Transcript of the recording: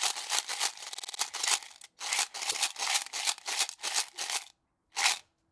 (no speech)